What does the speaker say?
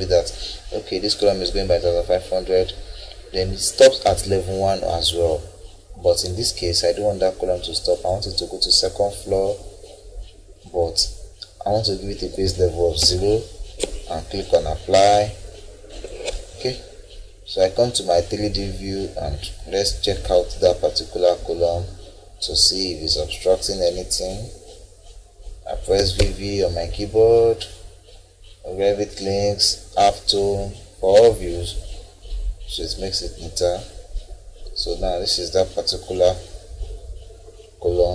that. Okay, this column is going by 1500. Then it stops at level 1 as well, but in this case I don't want that column to stop. I want it to go to 2nd floor, but I want to give it a base level of 0 and click on apply. Okay, so I come to my 3D view and let's check out that particular column to see if it's obstructing anything. I press VV on my keyboard, Revit links, halftone for all views, so it makes it neater. So now this is that particular column.